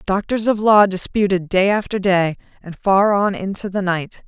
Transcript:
Doctors of law disputed day after day and far on into the night.